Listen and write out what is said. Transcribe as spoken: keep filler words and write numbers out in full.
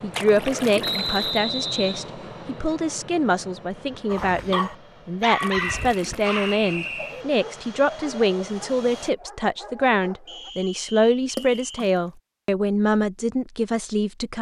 He drew up his neck and puffed out his chest. He pulled his skin muscles by thinking about them, and that made his feathers stand on end. Next, he dropped his wings until their tips touched the ground. Then he slowly spread his tail. When Mama didn't give us leave to come.